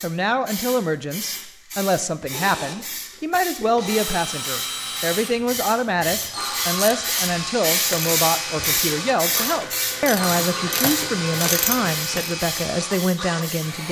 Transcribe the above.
From now until emergence, unless something happened, he might as well be a passenger. Everything was automatic, unless and until some robot or computer yelled for help. There, however, if you please for me another time, said Rebecca as they went down again together.